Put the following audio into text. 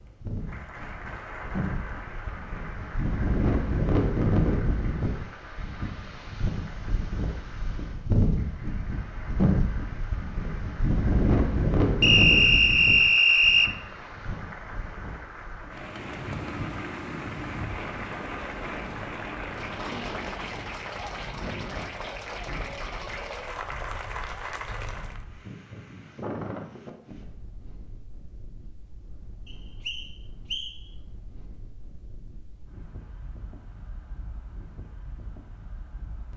(no speech)